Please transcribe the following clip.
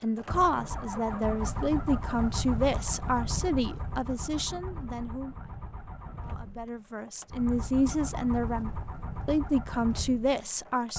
And the cause is that there is lately come to this our city a physician than whom I know a better versed in diseases and their lately come to this our